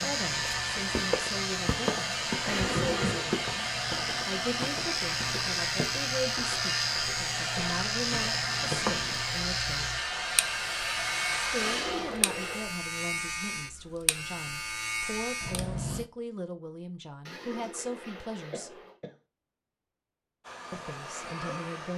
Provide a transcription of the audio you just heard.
Ora, sentimos sollevate alla sorrisa. Ai vedete che era cattivo e distinto, perché Marvela is sick in the church. Still, he did not regret having lent his mittens to William John. Poor, pale, sickly little William John, who had so few pleasures. Face until he had grown